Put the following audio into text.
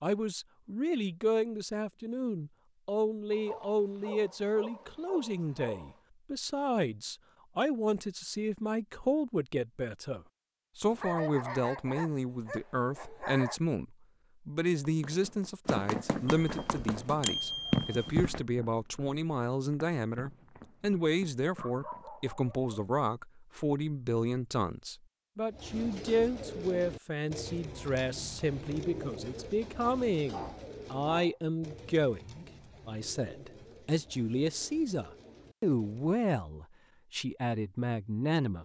I was really going this afternoon, only it's early closing day. Besides, I wanted to see if my cold would get better. So far we've dealt mainly with the Earth and its moon. But is the existence of tides limited to these bodies? It appears to be about 20 miles in diameter and weighs, therefore, if composed of rock, 40 billion tons. But you don't wear fancy dress simply because it's becoming. I am going, I said, as Julius Caesar. Oh, well, she added magnanimously.